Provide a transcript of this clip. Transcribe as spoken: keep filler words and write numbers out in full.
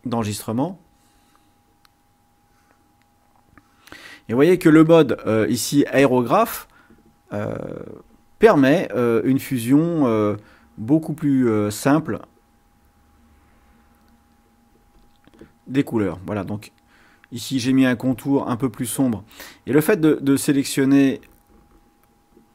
d'enregistrement. Et vous voyez que le mode euh, ici aérographe euh, permet euh, une fusion euh, beaucoup plus euh, simple des couleurs. Voilà, donc ici j'ai mis un contour un peu plus sombre. Et le fait de, de sélectionner